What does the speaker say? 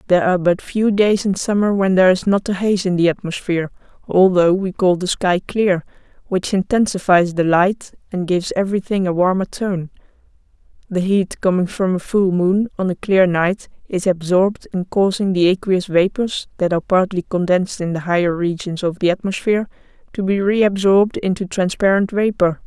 There are but few days in summer when there is not a haze in the atmosphere, although we call the sky clear, which intensifies the light and gives everything a warmer tone. The heat coming from a full moon on a clear night is absorbed in causing the aqueous vapors that are partly condensed in the higher regions of the atmosphere to be reabsorbed into transparent vapor.